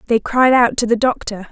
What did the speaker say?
They cried out to the doctor.